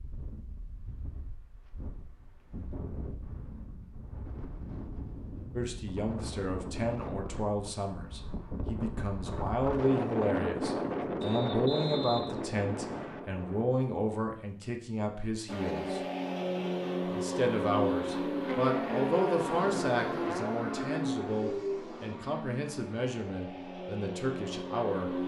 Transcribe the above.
First youngster of 10 or 12 summers, he becomes wildly hilarious, bambooling about the tent and rolling over and kicking up his heels instead of ours. But although the farsakh is a more tangible and comprehensive measurement than the Turkish hour,